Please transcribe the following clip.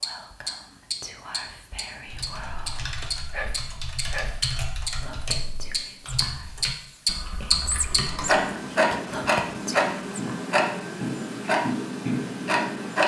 Welcome to our fairy world. Look into its eyes. It seems look into its eyes.